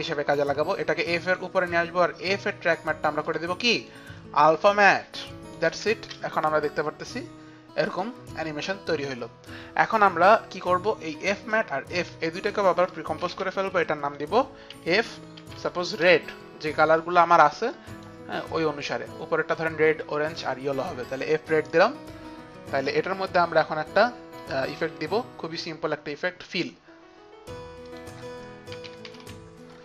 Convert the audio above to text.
হিসেবে কাজে লাগাবো। এটাকে এফ এর উপরে নিয়ে আসবো আর এফ এর ট্র্যাক ম্যাটটা আমরা করে দেব কি আলফা ম্যাট। That's it. এখন আমরা দেখতে পারতেছি এরকম অ্যানিমেশন তৈরি হলো। এখন আমরা কি করব, এই এফ ম্যাট আর এফ এই দুইটাকে আবার প্রিকম্পোজ করে ফেলবো। এটার নাম দিব এফ সাপোজ রেড, যে কালারগুলো আমার আছে হ্যাঁ ওই অনুসারে। উপরেরটা ধরেন রেড, অরেঞ্জ আর ইয়েলো হবে, তাহলে এফ রেড দিলাম। তাহলে এটার মধ্যে আমরা এখন একটা ইফেক্ট দিব, খুবই সিম্পল একটা ইফেক্ট, ফিল।